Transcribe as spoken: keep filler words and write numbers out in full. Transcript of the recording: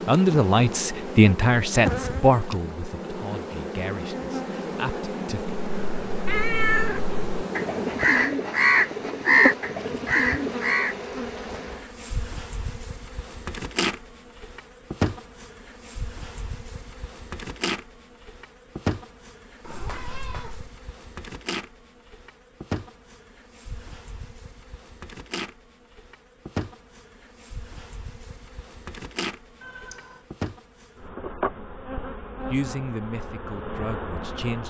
Under the lights, the entire set sparkled with a tawdry garishness, apt to using the mythical drug which changed